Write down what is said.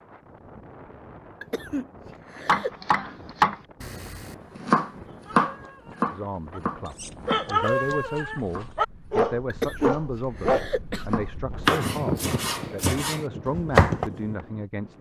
Armed with a club. Although they were so small, yet there were such numbers of them, and they struck so hard that even a strong man could do nothing against them.